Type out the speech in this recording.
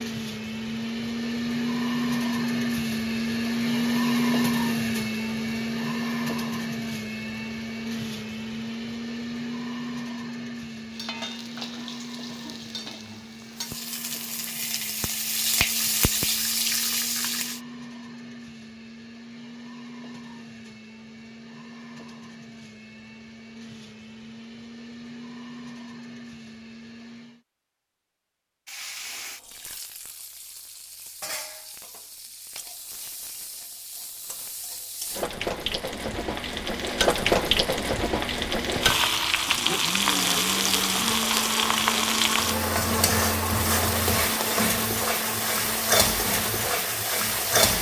(no speech)